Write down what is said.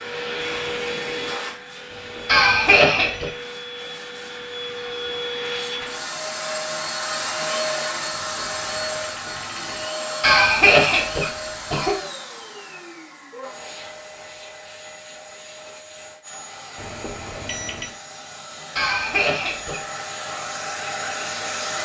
(no speech)